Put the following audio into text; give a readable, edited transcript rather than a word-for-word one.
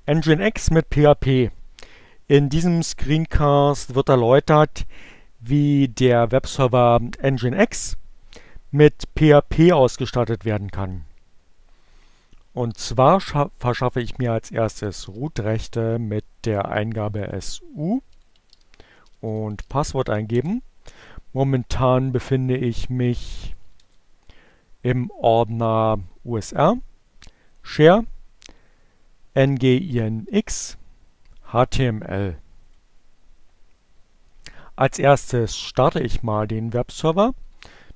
Nginx mit PHP. In diesem Screencast wird erläutert, wie der Webserver Nginx mit PHP ausgestattet werden kann. Und zwar verschaffe ich mir als erstes Root-Rechte mit der Eingabe SU und Passwort eingeben. Momentan befinde ich mich im Ordner USR, Share, Nginx, HTML. Als erstes starte ich mal den Webserver.